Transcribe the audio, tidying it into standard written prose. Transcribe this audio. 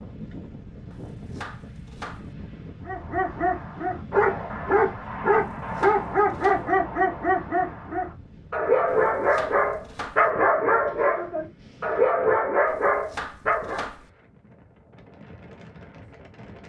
(no speech)